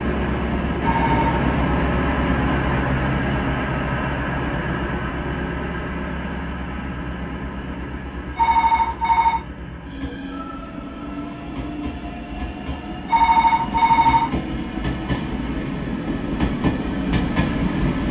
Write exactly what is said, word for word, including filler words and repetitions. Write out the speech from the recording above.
(no speech)